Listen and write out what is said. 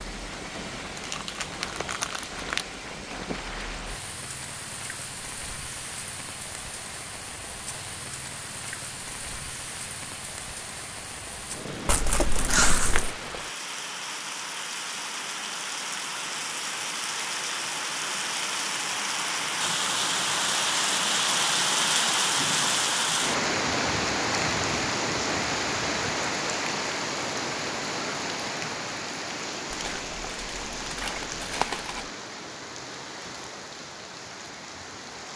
(no speech)